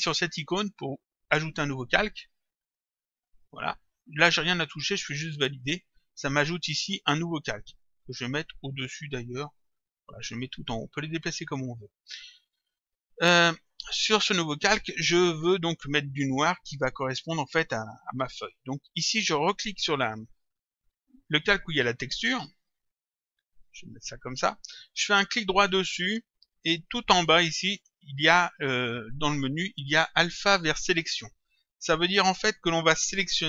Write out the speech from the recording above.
sur cette icône pour ajouter un nouveau calque. Voilà. Là, j'ai rien à toucher, je fais juste valider. Ça m'ajoute ici un nouveau calque, que je vais mettre au-dessus d'ailleurs. Voilà, je le mets tout en haut. On peut les déplacer comme on veut. Sur ce nouveau calque, je veux donc mettre du noir qui va correspondre en fait à ma feuille. Donc ici, je reclique sur le calque où il y a la texture. Je vais mettre ça comme ça. Je fais un clic droit dessus et tout en bas ici, il y a dans le menu, il y a alpha vers sélection. Ça veut dire en fait que l'on va sélectionner